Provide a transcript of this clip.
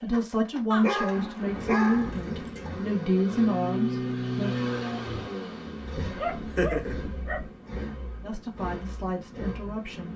It has such a one shows graceful movement, days and arms that justify the slightest interruption.